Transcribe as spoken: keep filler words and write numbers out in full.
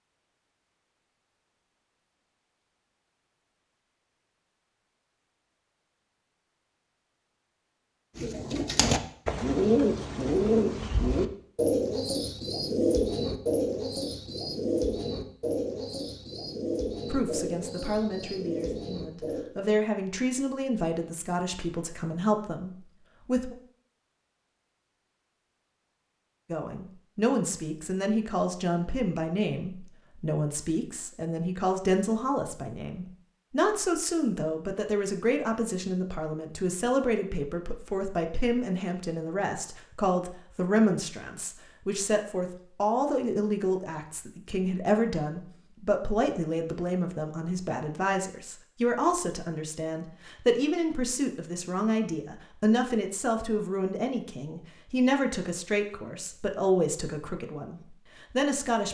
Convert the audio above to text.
Proofs against the parliamentary leaders in England of their having treasonably invited the Scottish people to come and help them. With going. No one speaks, and then he calls John Pym by name. No one speaks, and then he calls Denzil Hollis by name. Not so soon, though, but that there was a great opposition in the Parliament to a celebrated paper put forth by Pym and Hampden and the rest, called the Remonstrance, which set forth all the illegal acts that the king had ever done, but politely laid the blame of them on his bad advisers. You are also to understand that even in pursuit of this wrong idea, enough in itself to have ruined any king, he never took a straight course, but always took a crooked one. Then a Scottish